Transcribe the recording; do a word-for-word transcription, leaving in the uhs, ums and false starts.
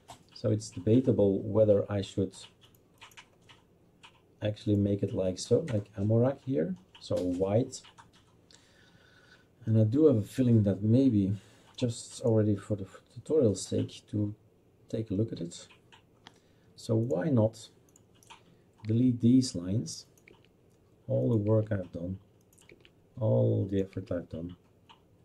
So it's debatable whether I should actually make it like so, like Amorak here, so white. And I do have a feeling that maybe, just already for the tutorial's sake, to take a look at it. So why not delete these lines, all the work I've done, all the effort I've done,